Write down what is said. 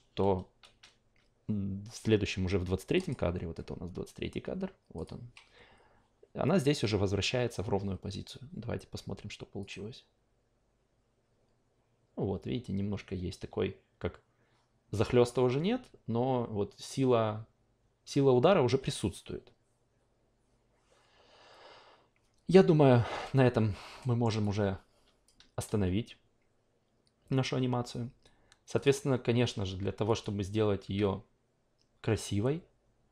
то в следующем, уже в 23-м кадре, вот это у нас 23-й кадр, вот он, она здесь уже возвращается в ровную позицию. Давайте посмотрим, что получилось. Вот, видите, немножко есть такой, как захлёста уже нет, но вот сила удара уже присутствует. Я думаю, на этом мы можем уже остановить нашу анимацию. Соответственно, конечно же, для того, чтобы сделать ее красивой,